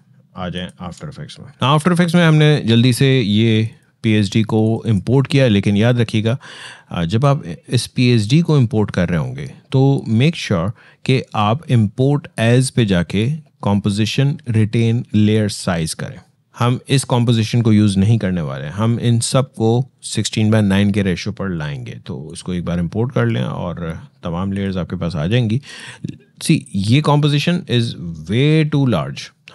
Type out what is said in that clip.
आ जाएं after effects में। After effects में हमने जल्दी से ये PSD को इंपोर्ट किया, लेकिन याद रखिएगा जब आप इस PSD को इंपोर्ट कर रहे होंगे तो मेक श्योर कि आप इंपोर्ट एज पे जाके कॉम्पोजिशन रिटेन लेयर साइज करें। हम इस कॉम्पोजिशन को यूज़ नहीं करने वाले हैं, हम इन सब को 16:9 के रेशो पर लाएंगे। तो इसको एक बार इंपोर्ट कर लें और तमाम लेयर्स आपके पास आ जाएंगी। सी ये composition is way to large,